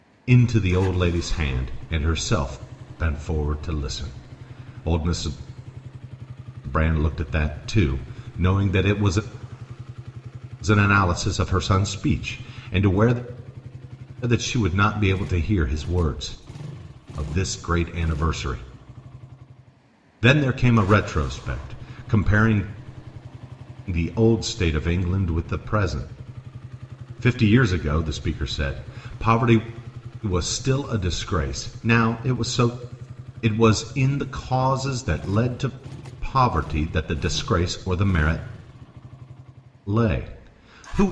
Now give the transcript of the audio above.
into the old lady's hand, and herself bent forward to listen. Old Mr. Brand looked at that too, knowing that it was an analysis of her son's speech, and aware that she would not be able to hear his words of this great anniversary. Then there came a retrospect, comparing the old state of England with the present. 50 years ago, the speaker said, poverty was still a disgrace. Now it was in the causes that led to poverty that the disgrace or the merit lay.